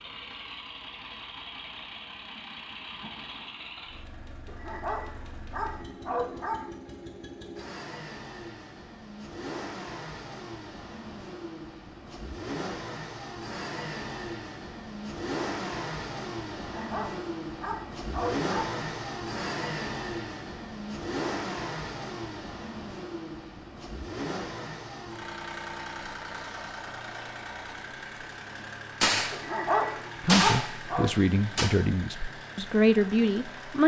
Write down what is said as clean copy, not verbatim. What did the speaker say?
Punky was reading a dirty newspaper. Greater beauty.